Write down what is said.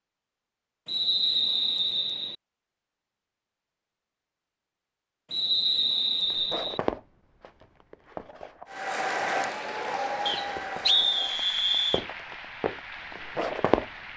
(no speech)